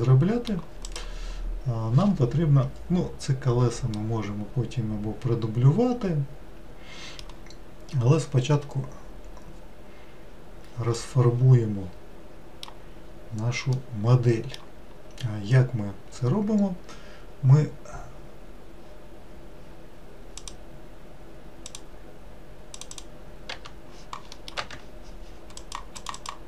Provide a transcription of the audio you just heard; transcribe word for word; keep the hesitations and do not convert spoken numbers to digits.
заробляти, нам потрібно, ну, це колеса ми можемо потім або продублювати, але спочатку розфарбуємо нашу модель. Як ми це робимо? Ми